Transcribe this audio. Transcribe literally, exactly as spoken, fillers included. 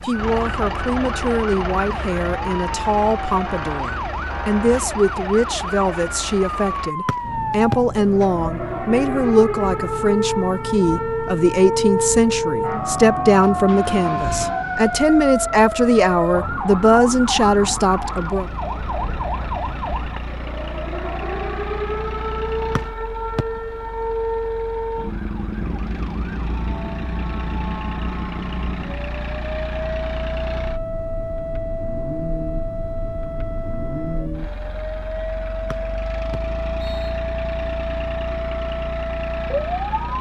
She wore her prematurely white hair in a tall pompadour, and this, with the rich velvets she affected, ample and long, made her look like a French marquise of the eighteenth century, stepped down from the canvas. At ten minutes after the hour, the buzz and chatter stopped abruptly.